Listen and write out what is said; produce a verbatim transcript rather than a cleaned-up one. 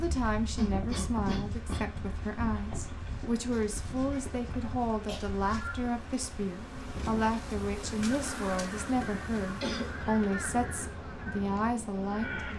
the time she never smiled except with her eyes, which were as full as they could hold of the laughter of the spirit, a laughter which in this world is never heard, only sets the eyes alight